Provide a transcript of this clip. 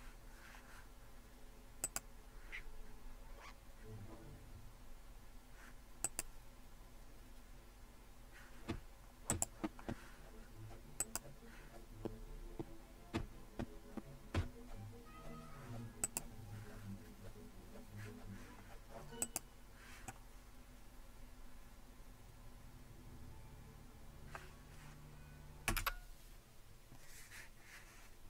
(no speech)